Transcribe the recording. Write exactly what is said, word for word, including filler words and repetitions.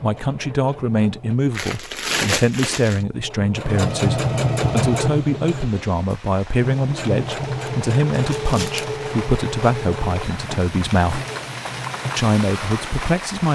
My country dog remained immovable, intently staring at these strange appearances, until Toby opened the drama by appearing on his ledge, and to him entered Punch, who put a tobacco pipe into Toby's mouth. Chime neighbourhoods perplexes my